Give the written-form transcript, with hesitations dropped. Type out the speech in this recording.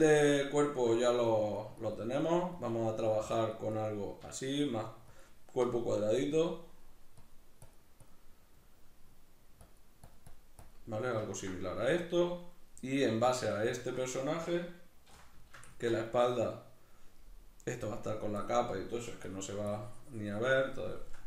De cuerpo ya lo tenemos. Vamos a trabajar con algo así, más cuerpo cuadradito. ¿Vale? Algo similar a esto. Y en base a este personaje, que la espalda, esto va a estar con la capa y todo eso, es que no se va ni a ver. Entonces